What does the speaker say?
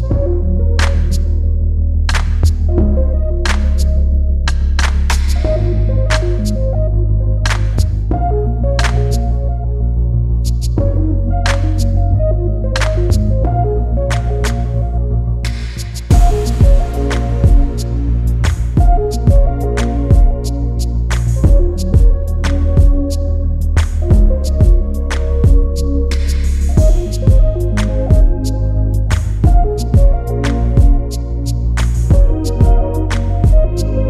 (no speech)